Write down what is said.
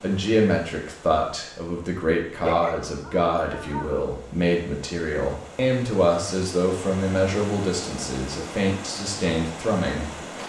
A geometric thought of the great cause of God, if you will, made material, came to us as though from immeasurable distances a faint, sustained thrumming,